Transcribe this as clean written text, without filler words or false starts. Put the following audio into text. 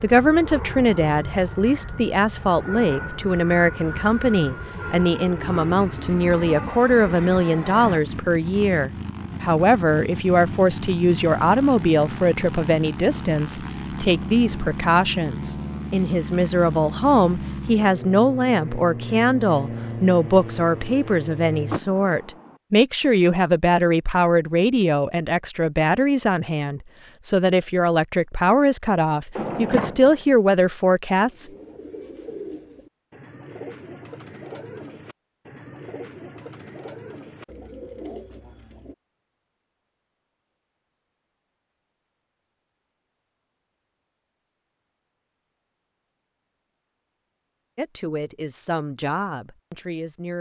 The government of Trinidad has leased the Asphalt Lake to an American company, and the income amounts to nearly $250,000 per year. However, if you are forced to use your automobile for a trip of any distance, take these precautions. In his miserable home, he has no lamp or candle, no books or papers of any sort. Make sure you have a battery-powered radio and extra batteries on hand, so that if your electric power is cut off, you could still hear weather forecasts get to it is some job. Entry is near